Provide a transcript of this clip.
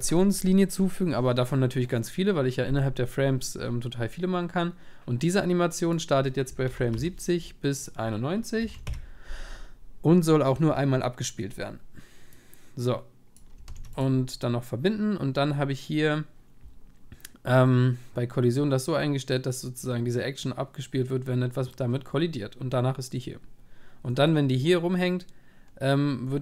Animationslinie zufügen, aber davon natürlich ganz viele, weil ich ja innerhalb der Frames total viele machen kann. Und diese Animation startet jetzt bei Frame 70 bis 91 und soll auch nur einmal abgespielt werden. So, und dann noch verbinden und dann habe ich hier bei Kollision das so eingestellt, dass sozusagen diese Action abgespielt wird, wenn etwas damit kollidiert und danach ist die hier. Und dann, wenn die hier rumhängt, wird